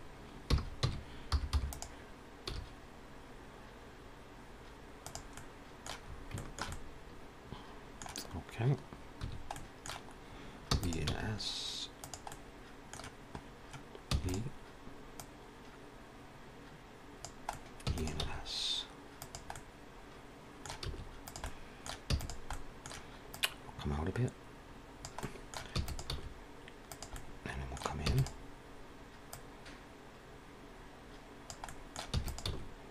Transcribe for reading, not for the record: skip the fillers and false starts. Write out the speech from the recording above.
Okay. Yes. Yes. Come out a bit. And then we'll come in.